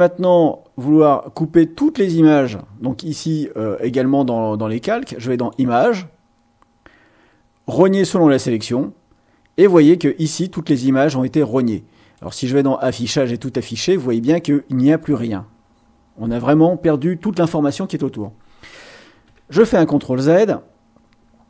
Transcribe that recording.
Maintenant, vouloir couper toutes les images, donc ici également dans les calques, je vais dans Images, rogner selon la sélection, et vous voyez que ici toutes les images ont été rognées. Alors si je vais dans Affichage et tout afficher, vous voyez bien qu'il n'y a plus rien. On a vraiment perdu toute l'information qui est autour. Je fais un CTRL Z,